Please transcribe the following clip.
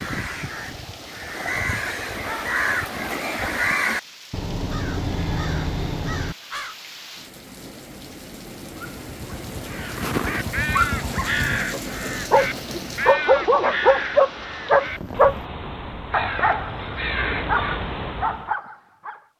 (no speech)